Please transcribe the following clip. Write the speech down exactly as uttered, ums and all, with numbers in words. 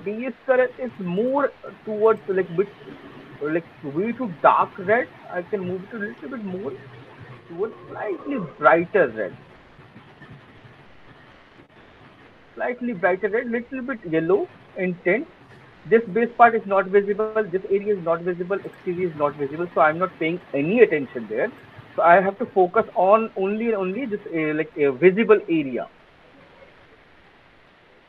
base color is more towards like bit like way too dark red. I can move it a little bit more towards slightly brighter red. Slightly brighter red, little bit yellow in tint. This base part is not visible, this area is not visible, exterior is not visible, so I'm not paying any attention there. So I have to focus on only only this uh, like uh, visible area.